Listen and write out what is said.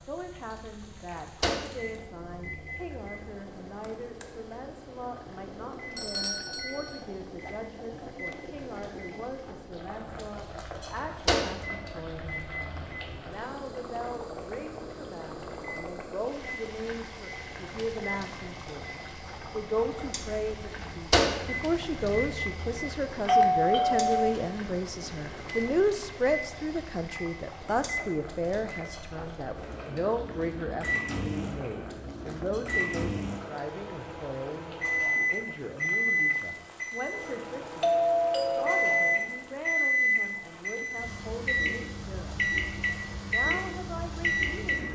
So it happened that on the day assigned, King Arthur, neither Sir Launcelot might not be there for to give the judgment, for King Arthur was with Sir Launcelot at the castle tournament. Now the bells ring for mass, and they go to the nave to hear the mass in full. They go to pray at the cathedral. Before she goes, she kisses her cousin very tenderly and embraces her. The news spreads through the country that thus the affair has turned out. No greater efforts can be made than those they make in striving and toiling to injure and wound each other. When Sir Tristram saw the king, he ran unto him and would have hold of his stirrup. Now have I great need of